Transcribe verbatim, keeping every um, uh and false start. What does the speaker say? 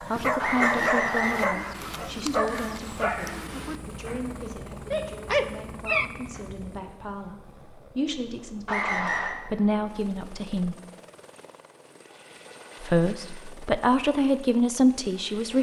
After the Count of her gone away, she stole down to the bedroom, but during the visit had been enjoyed and remained quietly concealed in the back parlour, usually Dixon's bedroom, but now given up to him. First, but after they had given her some tea, she was